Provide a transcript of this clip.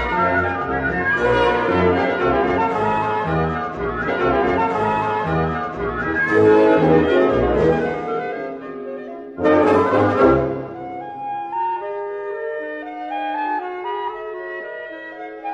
(no speech)